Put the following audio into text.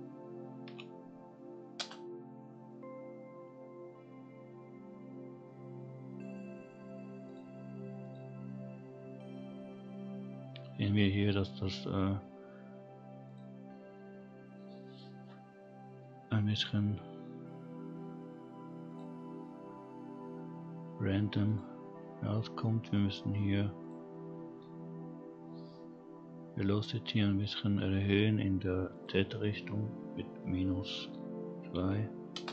Sehen wir hier, dass das ein bisschen random rauskommt. Wir müssen hier Velocity ein bisschen erhöhen in der Z-Richtung mit -2.